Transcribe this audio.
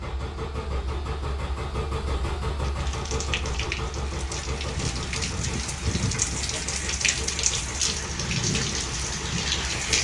(no speech)